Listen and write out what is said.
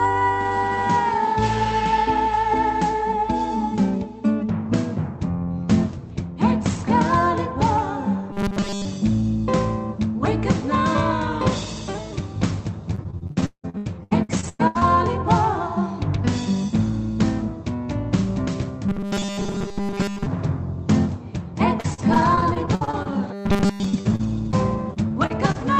(no speech)